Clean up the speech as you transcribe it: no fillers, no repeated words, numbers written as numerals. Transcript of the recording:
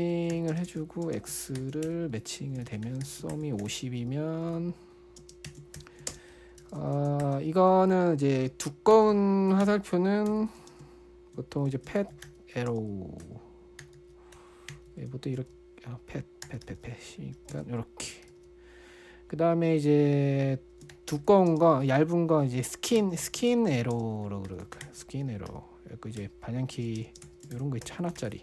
매칭을 해주고 x를 매칭을 되면 썸이 50이면 이거는 이제 두꺼운 화살표는 보통 이제 팻 에로우 보통 이렇게 팻이니까 이렇게. 그 다음에 이제 두꺼운 거 얇은 거 이제 스킨 에로우로 그래요. 스킨 에로우. 이제 반향키 이런 거 있죠, 하나짜리.